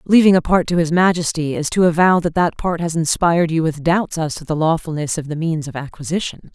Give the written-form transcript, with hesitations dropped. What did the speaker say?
Leaving a part to His Majesty is to avow that that part has inspired you with doubts as to the lawfulness of the means of acquisition.